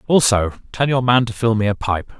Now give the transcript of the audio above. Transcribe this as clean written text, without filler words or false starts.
Also, tell your man to fill me a pipe.